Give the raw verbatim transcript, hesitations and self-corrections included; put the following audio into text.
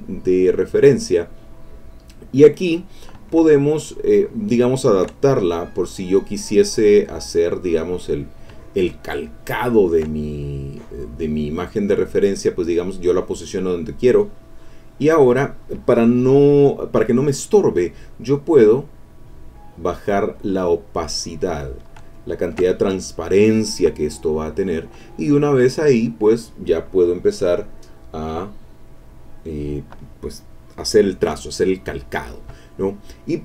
de referencia. Y aquí podemos, eh, digamos, adaptarla por si yo quisiese hacer, digamos, el, el calcado de mi, de mi imagen de referencia. Pues digamos, yo la posiciono donde quiero. Y ahora, para, no, para que no me estorbe, yo puedo bajar la opacidad, la cantidad de transparencia que esto va a tener. Y una vez ahí, pues ya puedo empezar a eh, pues, hacer el trazo, hacer el calcado, ¿no? Y